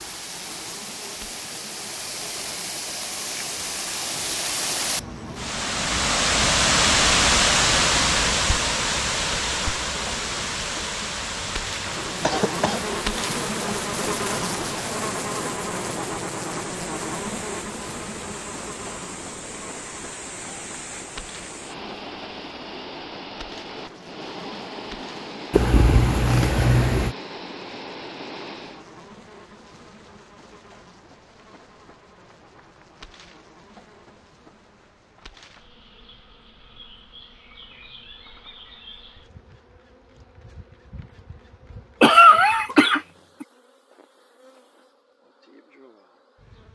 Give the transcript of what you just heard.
(no speech)